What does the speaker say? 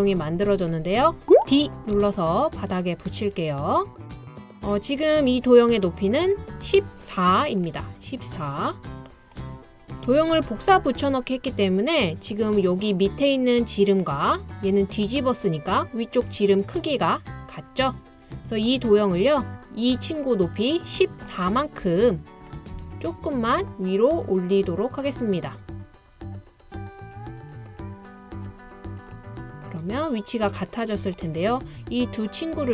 이 만들어졌는데요. D 눌러서 바닥에 붙일게요. 지금 이 도형의 높이는 14입니다. 14. 도형을 복사 붙여넣기 했기 때문에 지금 여기 밑에 있는 지름과 얘는 뒤집었으니까 위쪽 지름 크기가 같죠? 그래서 이 도형을요, 이 친구 높이 14만큼 조금만 위로 올리도록 하겠습니다. 그러면 위치가 같아졌을 텐데요. 이 두 친구를